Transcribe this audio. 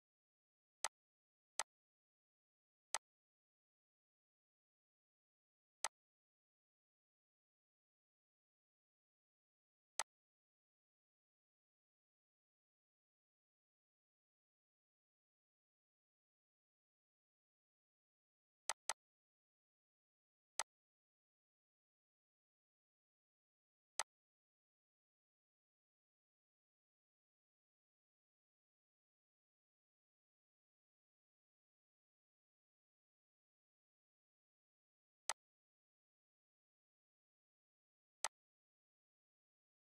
(no speech)